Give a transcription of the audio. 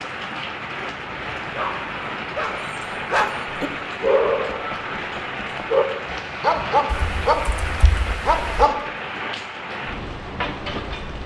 (no speech)